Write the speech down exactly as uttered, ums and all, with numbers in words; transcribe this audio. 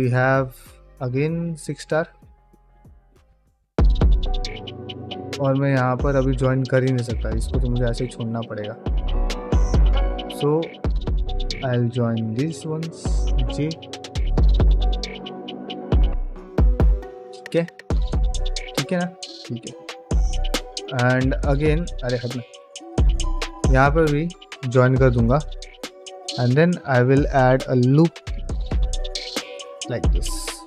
We have again six star और मैं यहाँ पर अभी ज्वाइन कर ही नहीं सकता, इसको तो मुझे ऐसे ही छोड़ना पड़ेगा। सो I will join this once जी, ठीक है ठीक है ना, ठीक है। एंड अगेन अरे हटना, यहाँ पर भी ज्वाइन कर दूंगा and then I will add a loop like this.